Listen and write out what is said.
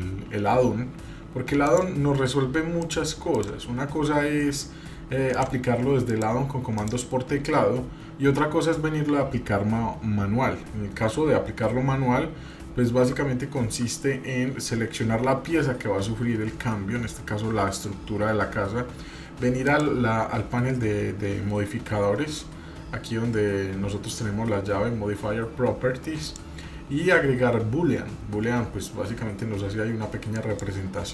el add-on, porque el add-on nos resuelve muchas cosas. Una cosa es aplicarlo desde el add-on con comandos por teclado, y otra cosa es venirlo a aplicar manual. En el caso de aplicarlo manual, pues básicamente consiste en seleccionar la pieza que va a sufrir el cambio, en este caso la estructura de la casa, venir al panel de modificadores, aquí donde nosotros tenemos la llave Modifier Properties, y agregar Boolean. Boolean pues básicamente nos hace ahí una pequeña representación